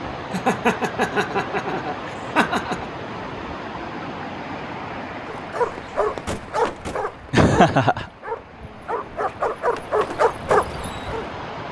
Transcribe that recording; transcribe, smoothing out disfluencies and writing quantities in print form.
(no speech)